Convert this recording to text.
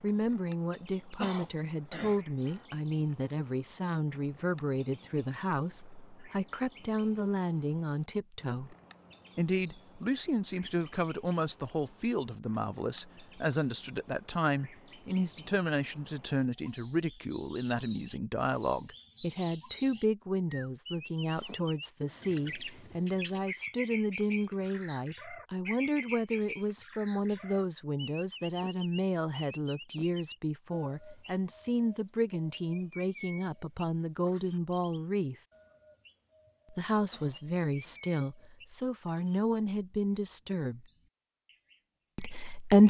Remembering what Dick Parmiter had told me, I mean that every sound reverberated through the house, I crept down the landing on tiptoe. Indeed, Lucian seems to have covered almost the whole field of the marvellous, as understood at that time, in his determination to turn it into ridicule in that amusing dialogue. It had 2 big windows looking out towards the sea, and as I stood in the dim grey light, I wondered whether it was from one of those windows that Adam Mayle had looked years before and seen the brigantine breaking up upon the Golden Ball Reef. The house was very still. So far no one had been disturbed, and